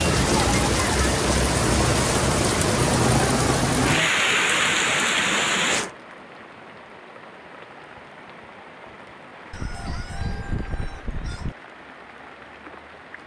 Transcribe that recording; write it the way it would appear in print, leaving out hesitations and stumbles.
(no speech)